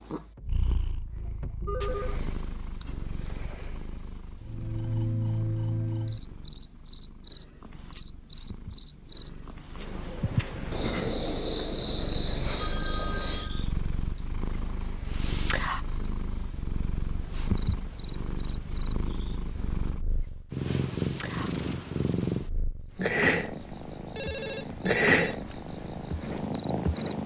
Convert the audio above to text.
(no speech)